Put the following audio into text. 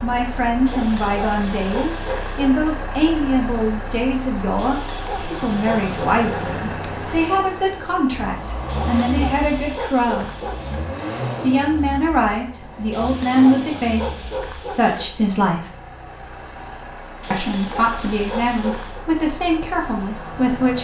my friends in bygone days, in those amiable days of yore, people married wisely. They had a good contract, and then they had a good carouse. The young man arrived, the old man was effaced. Such is life. Passions ought to be examined with the same carefulness with which